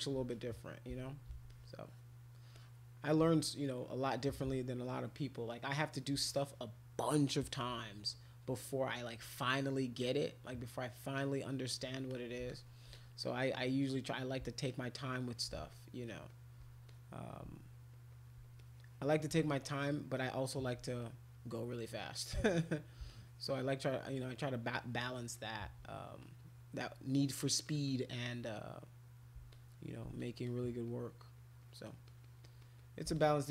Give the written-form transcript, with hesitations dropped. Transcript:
a little bit different, you know? So I learned, you know, a lot differently than a lot of people. Like, I have to do stuff a bunch of times before I like finally get it, like before I finally understand what it is. So I usually I like to take my time with stuff, you know. I like to take my time, but I also like to go really fast. So I like I try to balance that that need for speed and you know, making really good work. So it's a balance.